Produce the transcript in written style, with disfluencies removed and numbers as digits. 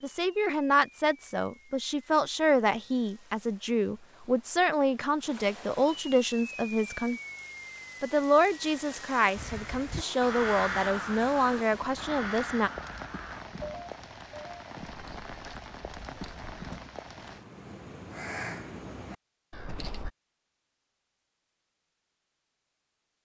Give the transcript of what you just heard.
The Savior had not said so, but she felt sure that he, as a Jew, would certainly contradict the old traditions of his country. But the Lord Jesus Christ had come to show the world that it was no longer a question of this mountain.